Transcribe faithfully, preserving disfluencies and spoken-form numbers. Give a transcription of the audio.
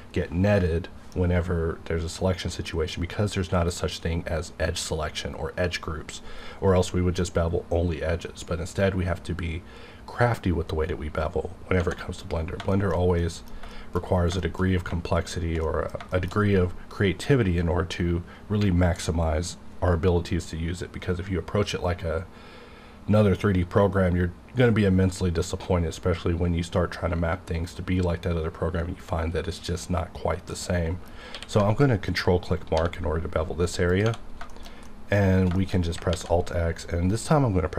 get netted whenever there's a selection situation, because there's not a such thing as edge selection or edge groups, or else we would just bevel only edges. But instead we have to be crafty with the way that we bevel whenever it comes to Blender. Blender always requires a degree of complexity or a, a degree of creativity in order to really maximize our abilities to use it, because if you approach it like a another three D program, you're going to be immensely disappointed, especially when you start trying to map things to be like that other program and you find that it's just not quite the same. So I'm going to control click mark in order to bevel this area, and we can just press Alt X, and this time I'm going to press